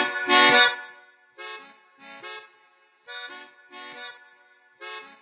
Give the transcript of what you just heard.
(no speech)